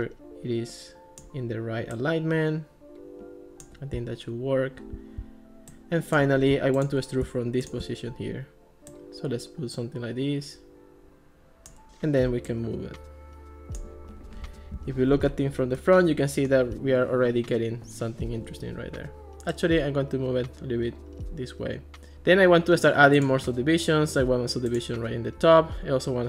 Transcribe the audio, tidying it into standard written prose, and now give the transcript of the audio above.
it is in the right alignment. I think that should work. And finally, I want to extrude from this position here. So let's put something like this. And then we can move it. If you look at it from the front, you can see that we are already getting something interesting right there. Actually, I'm going to move it a little bit this way. Then I want to start adding more subdivisions. I want a subdivision right in the top. I also want